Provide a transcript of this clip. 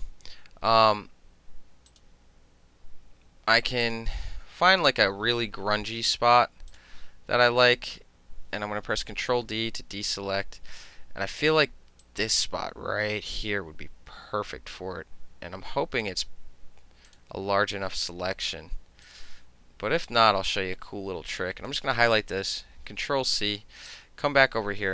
I can find like a really grungy spot that I like, and I'm going to press Control D to deselect, and I feel like this spot right here would be perfect for it, and I'm hoping it's a large enough selection, but if not, I'll show you a cool little trick. And I'm just going to highlight this, Control C, come back over here,